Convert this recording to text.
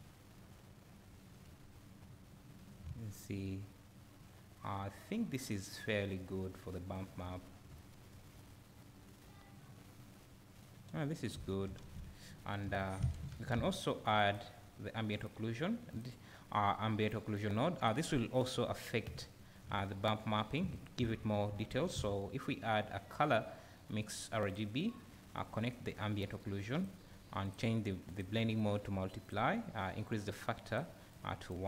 Let's see. I think this is fairly good for the bump map. This is good, and we can also add the ambient occlusion, ambient occlusion node. This will also affect the bump mapping, give it more details. So if we add a color mix RGB, connect the ambient occlusion and change the blending mode to multiply, increase the factor to 1.